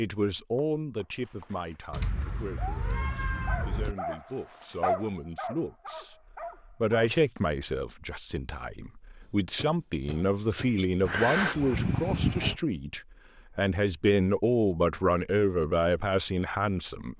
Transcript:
It was on the tip of my tongue to quote the words, "His only books are woman's looks." But I checked myself just in time, with something of the feeling of one who has crossed a street and has been all but run over by a passing hansom.